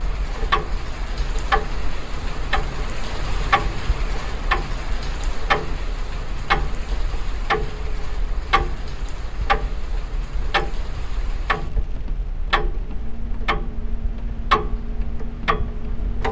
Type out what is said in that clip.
(no speech)